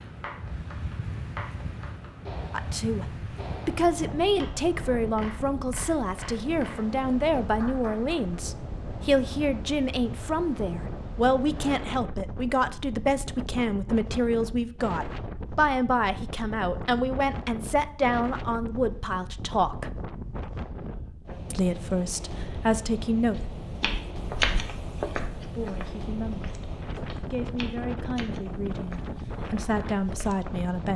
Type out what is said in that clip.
Because it mayn't take very long for Uncle Silas to hear from down there by New Orleans. He'll hear Jim ain't from there. Well, we can't help it. We got to do the best we can with the materials we've got. By and by, he come out, and we went and sat down on the woodpile to talk. At first, as taking note. Boy, he remembered. Gave me a very kindly greeting, and sat down beside me on a bench.